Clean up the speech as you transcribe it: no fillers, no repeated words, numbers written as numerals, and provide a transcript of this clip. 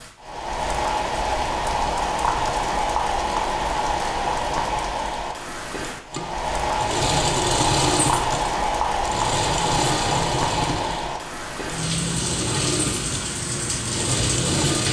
(no speech)